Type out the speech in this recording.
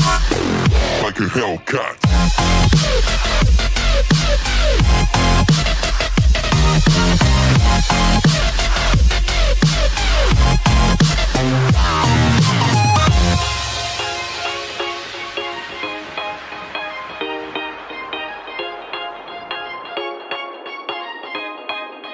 like a Hellcat.